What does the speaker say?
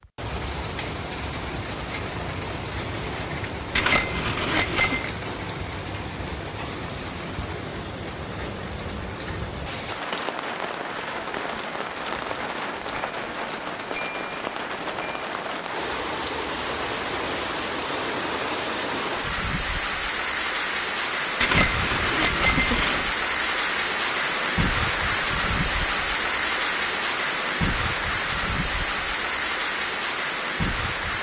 (no speech)